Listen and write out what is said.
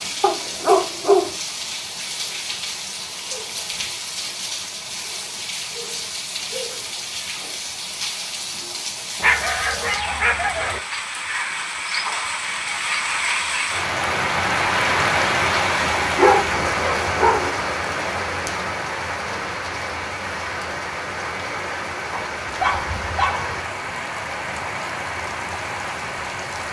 (no speech)